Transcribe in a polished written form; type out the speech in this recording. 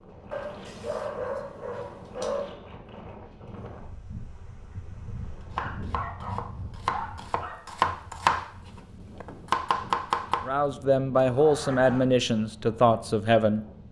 Roused them by wholesome admonitions to thoughts of heaven.